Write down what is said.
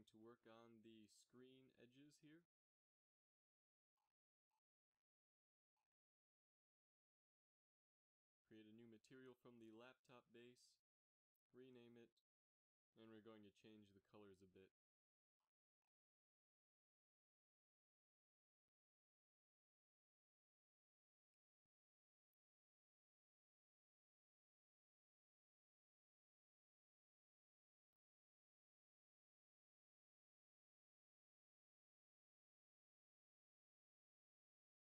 to work on the screen edges here. Create a new material from the laptop base, rename it, and we're going to change the colors a bit.